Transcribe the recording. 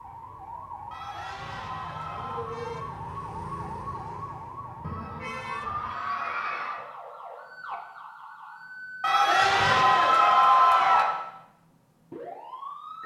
(no speech)